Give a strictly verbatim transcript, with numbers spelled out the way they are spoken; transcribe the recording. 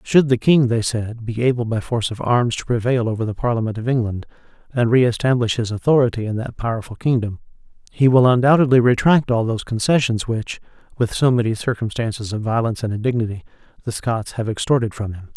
Should the king, they said, be able by force of arms to prevail over the Parliament of England, and re-establish his authority in that powerful kingdom, he will undoubtedly retract all those concessions which, with so many circumstances of violence and indignity, the Scots have extorted from him.